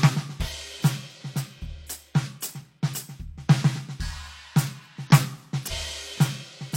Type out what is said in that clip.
(no speech)